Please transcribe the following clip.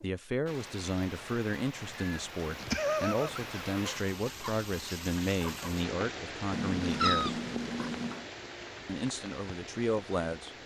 The affair was designed to further interest in the sport and also to demonstrate what progress had been made in the art of conquering the air. An instant over the trio of lads